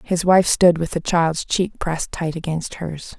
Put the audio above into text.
His wife stood with the child's cheek pressed tight against hers.